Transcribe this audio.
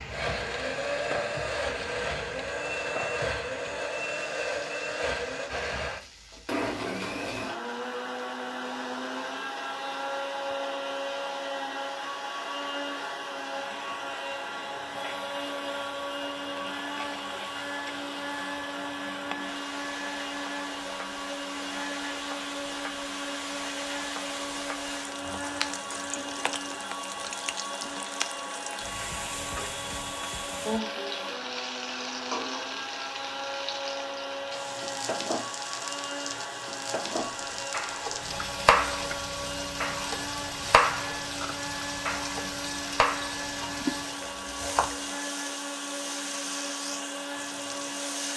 (no speech)